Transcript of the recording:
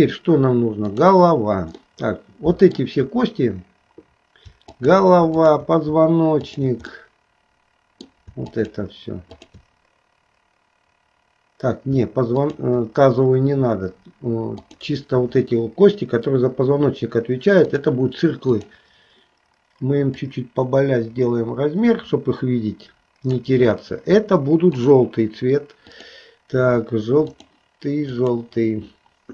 Теперь что нам нужно? Голова. Так, вот эти все кости. Голова, позвоночник. Вот это все. Так, не, тазовую не надо. Чисто вот эти вот кости, которые за позвоночник отвечают, это будут цирклы. Мы им чуть-чуть поболя сделаем размер, чтобы их видеть, не теряться. Это будут желтый цвет. Так, желтый.